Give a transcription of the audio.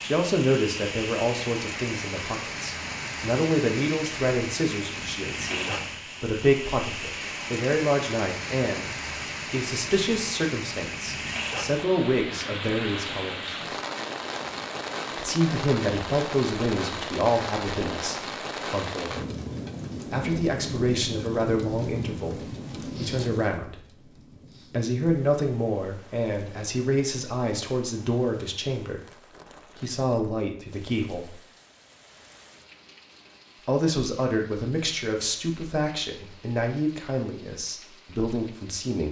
She also noticed that there were all sorts of things in the pockets. Not only the needles, thread, and scissors which she had seen, but a big pocketbook, a very large knife, and, a suspicious circumstance, several wigs of various colors. It seemed to him that he felt those wings which we all have within us, unfolding. After the expiration of a rather long interval, he turned around. As he heard nothing more, and as he raised his eyes towards the door of his chamber, he saw a light through the keyhole. All this was uttered with a mixture of stupefaction and naive kindliness, building from seeming